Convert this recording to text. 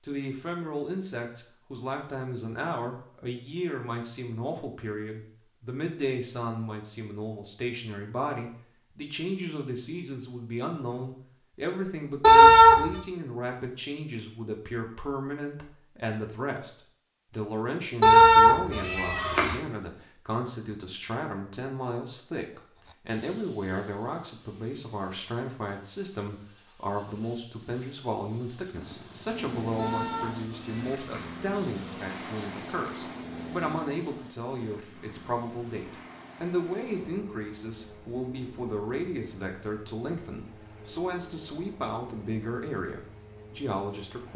To the ephemeral insect, whose lifetime is an hour, a year might seem an awful period. The midday sun might seem an almost stationary body. The changes of the seasons would be unknown. Everything but the most fleeting and rapid changes would appear permanent and at rest. The Laurentian and Huronian rocks of Canada constitute a stratum 10 miles thick, and everywhere the rocks at the base of our stratified system are of the most stupendous volume and thickness. Such a blow must produce the most astounding effects when it occurs, but I'm unable to tell you its probable date. And the way it increases will be for the radius vector to lengthen, so as to sweep out a bigger area. Geologist report.